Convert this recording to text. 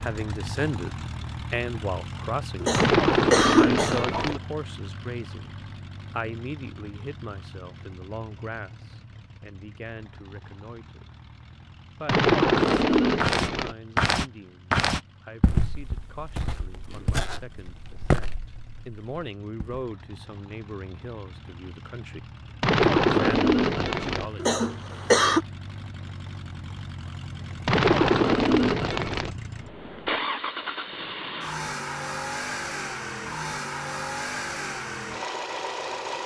Having descended, and while crossing, I saw 2 horses grazing. I immediately hid myself in the long grass and began to reconnoiter. But behind the Indians, I proceeded cautiously on my second ascent. In the morning, we rode to some neighboring hills to view the country.